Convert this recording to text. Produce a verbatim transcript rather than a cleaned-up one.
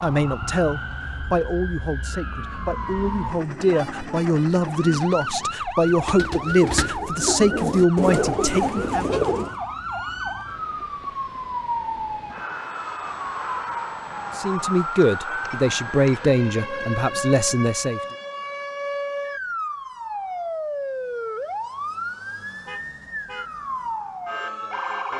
I may not tell, by all you hold sacred, by all you hold dear, by your love that is lost, by your hope that lives, for the sake of the Almighty, take me out. It seemed to me good that they should brave danger and perhaps lessen their safety.